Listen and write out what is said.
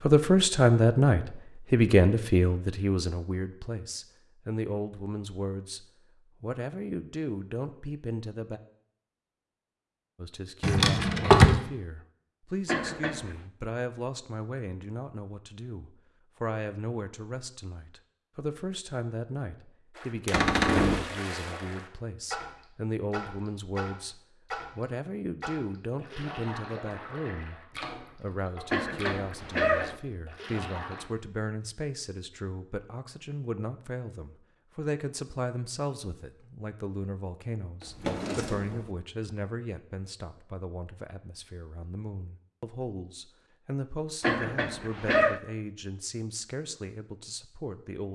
For the first time that night, he began to feel that he was in a weird place, and the old woman's words, "Whatever you do, don't peep into the back," was his curiosity and fear. "Please excuse me, but I have lost my way and do not know what to do, for I have nowhere to rest tonight." For the first time that night, he began to feel that he was in a weird place, and the old woman's words, "Whatever you do, don't peep into the back room," aroused his curiosity and his fear. These rockets were to burn in space, it is true, but oxygen would not fail them, for they could supply themselves with it, like the lunar volcanoes, the burning of which has never yet been stopped by the want of atmosphere around the moon. Of holes, and the posts of the house were bent with age and seemed scarcely able to support the old